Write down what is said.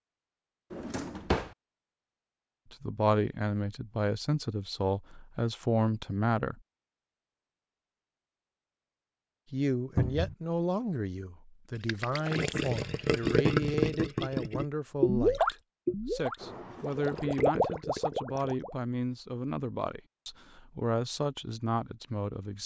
to the body animated by a sensitive soul as form to matter. You, and yet no longer you, the divine form, irradiated by a wonderful light. 6. Whether it be united to such a body by means of another body, whereas such is not its mode of existence.